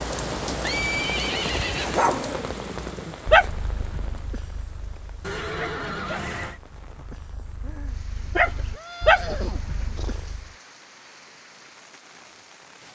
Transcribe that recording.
(no speech)